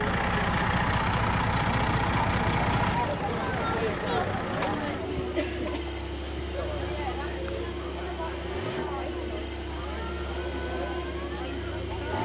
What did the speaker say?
(no speech)